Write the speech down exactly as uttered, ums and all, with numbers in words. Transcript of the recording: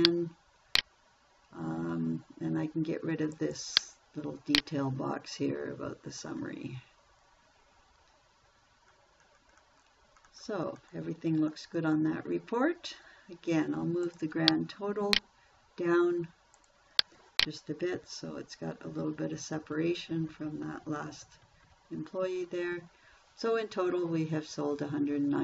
um, and I can get rid of this little detail box here about the summary. So everything looks good on that report. Again, I'll move the grand total down just a bit so it's got a little bit of separation from that last employee there. So in total we have sold one hundred nine